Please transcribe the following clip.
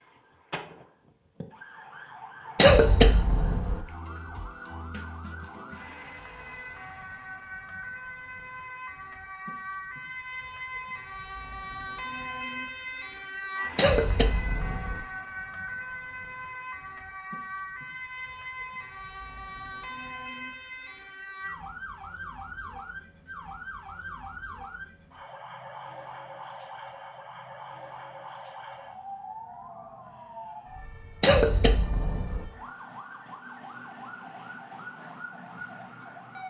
(no speech)